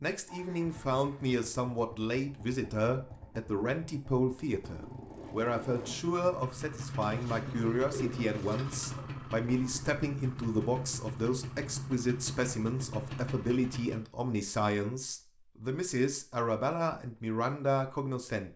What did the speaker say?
Next evening found me a somewhat late visitor at the Rantipole Theatre, where I felt sure of satisfying my curiosity at once by merely stepping into the box of those exquisite specimens of affability and omniscience, the Misses Arabella and Miranda Cognoscenti.